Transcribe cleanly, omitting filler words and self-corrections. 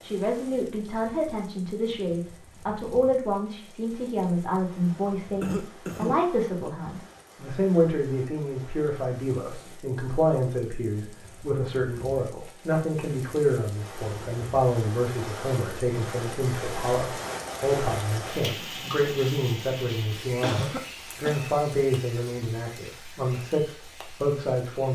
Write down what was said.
She resolutely turned her attention to the shrews, until all at once she seemed to hear Miss Allison's voice saying, "I like the civil hand." The same winter the Athenians purified Delos, in compliance, it appears, with a certain oracle. Nothing can be clearer on this point than the following verses of Homer taken from the hymn to Apollo. Old time and king, great ravine separating the two islands. During 5 days they remained inactive. On the 6th, both sides formed